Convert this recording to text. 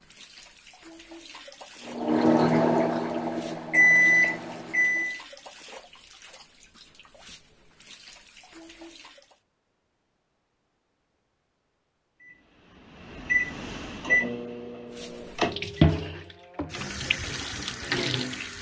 (no speech)